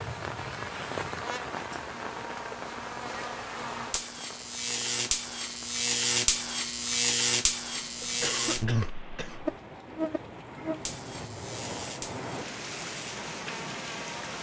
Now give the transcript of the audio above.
(no speech)